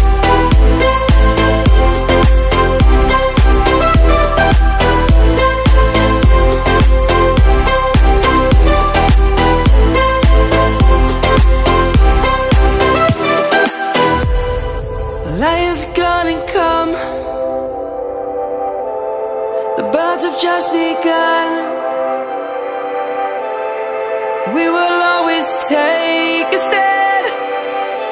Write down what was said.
Lion's gonna come. The birds have just begun. We will always take a stand.